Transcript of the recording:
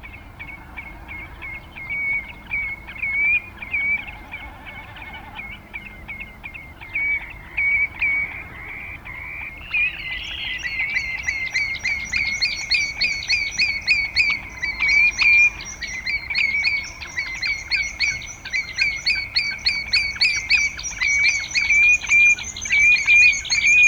(no speech)